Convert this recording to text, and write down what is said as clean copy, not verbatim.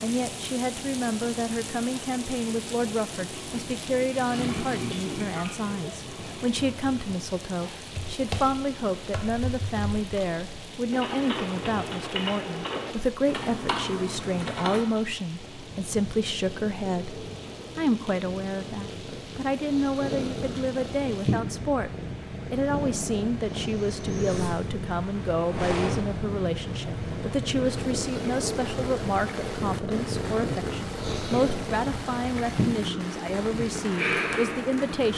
and yet she had to remember that her coming campaign with Lord Rufford must be carried on in part beneath her aunt's eyes. When she had come to Mistletoe, she had fondly hoped that none of the family there would know anything about Mr. Morton. With a great effort she restrained all emotion, and simply shook her head. "I am quite aware of that, but I didn't know whether you could live a day without sport." It had always seemed that she was to be allowed to come and go by reason of her relationship, but that she was to receive no special mark of confidence or affection. Most gratifying recognitions I ever received was the invitation